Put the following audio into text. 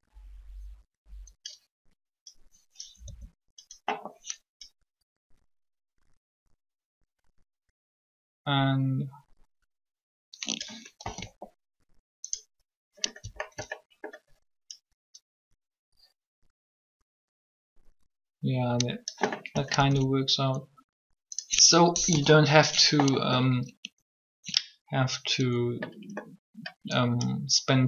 And yeah, that kind of works out. So you don't have to spend